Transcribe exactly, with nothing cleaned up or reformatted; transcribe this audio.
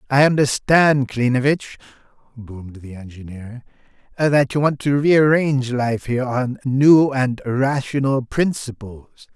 "I understand, Klinovich," boomed the engineer, uh, "that you want to rearrange life here on new and rational principles.